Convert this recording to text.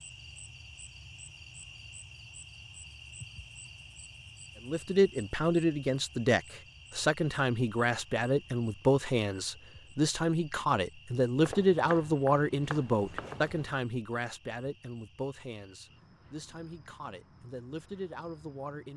and lifted it and pounded it against the deck. The second time he grasped at it, and with both hands. This time he caught it, and then lifted it out of the water into the boat. Second time he grasped at it, and with both hands. This time he caught it, and then lifted it out of the water into